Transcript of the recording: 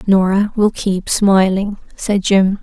Nora will keep smiling, said Jim.